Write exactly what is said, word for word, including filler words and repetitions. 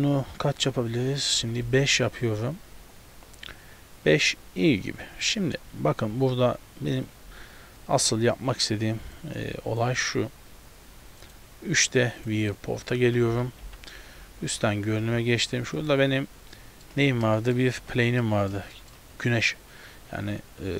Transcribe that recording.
Bunu kaç yapabiliriz? Şimdi beş yapıyorum. beş iyi gibi. Şimdi bakın burada benim asıl yapmak istediğim e, olay şu. üçte viewport'a geliyorum. Üstten görünüme geçtim. Şurada benim neyim vardı? Bir plane'im vardı. Güneş. Yani e,